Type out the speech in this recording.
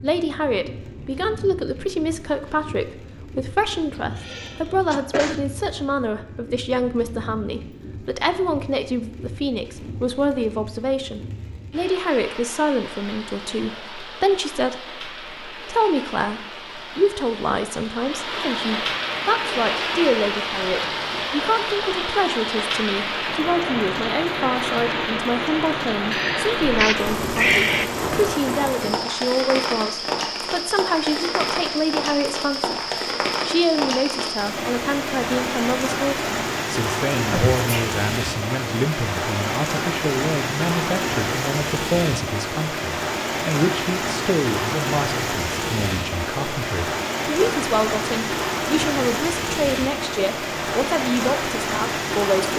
Lady Harriet began to look at the pretty Miss Kirkpatrick with fresh interest. Her brother had spoken in such a manner of this young Mr. Hamley that everyone connected with the Phoenix was worthy of observation. Lady Harriet was silent for a minute or two. Then she said, "Tell me, Claire, you've told lies sometimes, haven't you?" "That's right, dear Lady Harriet. You can't think what a pleasure it is to me to welcome you at my own fireside into my humble home." Cynthia now joined the party, pretty and elegant as she always was, but somehow she did not take Lady Harriet's fancy. She only noticed her on account of her being her mother's daughter. Since then, poor Niels Anderson went limping from an artificial leg manufactured in one of the fairs of his country, and which he extolled as a masterpiece of Norwegian carpentry. "The wheat is well gotten. You shall have a brisk trade next year, whatever you doctors have, for those